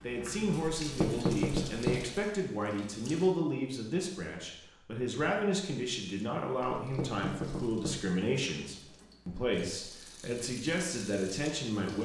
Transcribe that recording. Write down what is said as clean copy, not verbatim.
They had seen horses nibble leaves, and they expected Whitey to nibble the leaves of this branch, but his ravenous condition did not allow him time for cruel discriminations. In place, it suggested that attention might